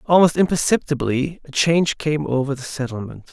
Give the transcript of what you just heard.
Almost imperceptibly, a change came over the settlement.